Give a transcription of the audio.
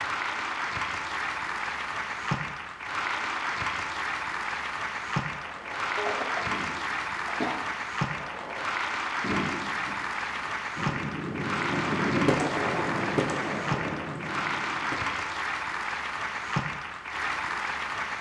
(no speech)